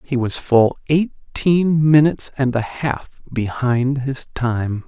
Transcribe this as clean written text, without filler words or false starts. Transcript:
He was full 18 minutes and a half behind his time.